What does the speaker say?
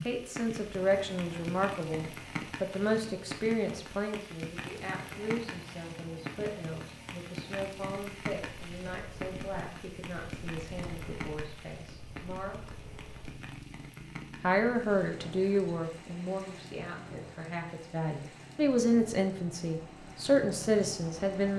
Kate's sense of direction was remarkable, but the most experienced plainsman would be apt to lose himself in his foothills, with the snow falling thick and the night so black he could not see his hand before his face. Tomorrow? Hire a herder to do your work and mortgage the outfit for half its value. It was in its infancy. Certain citizens had been